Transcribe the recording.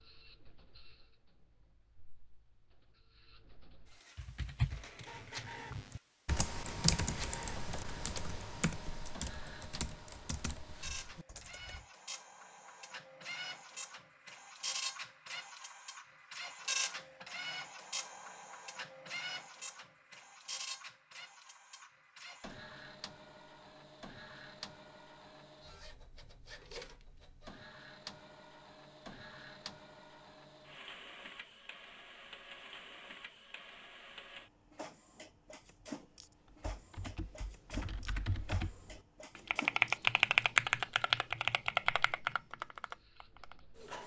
(no speech)